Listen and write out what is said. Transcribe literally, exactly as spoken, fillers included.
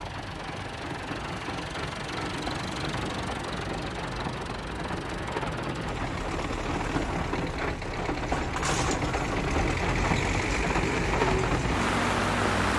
(no speech)